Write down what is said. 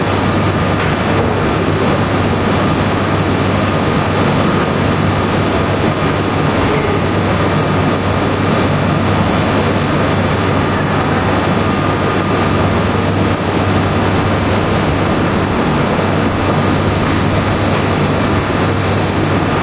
(no speech)